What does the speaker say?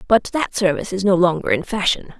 But that service is no longer in fashion.